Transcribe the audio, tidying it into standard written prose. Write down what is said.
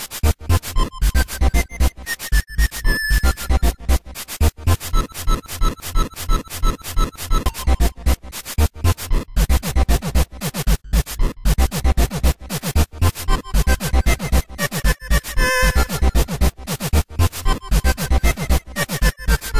(no speech)